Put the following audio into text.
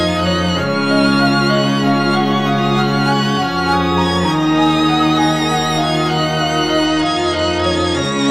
(no speech)